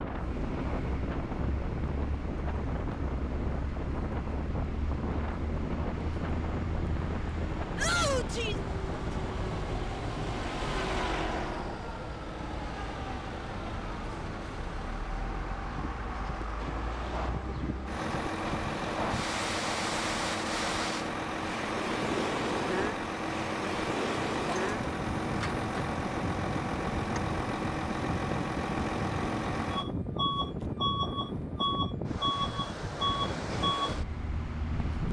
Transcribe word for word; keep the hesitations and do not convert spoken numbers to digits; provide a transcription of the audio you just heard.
Oh, jeez!